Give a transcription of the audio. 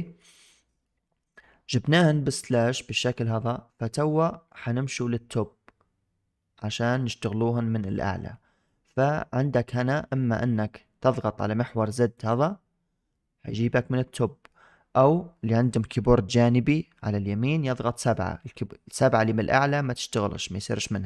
جبناهن بسلاش بالشكل هذا، فتوا حنمشوا للتوب عشان نشتغلوهن من الأعلى. فعندك هنا إما أنك تضغط على محور زد هذا هيجيبك من التوب، أو اللي عندهم كيبورد جانبي على اليمين يضغط 7، ال7 اللي من الأعلى ما تشتغلش، ما يصيرش منها.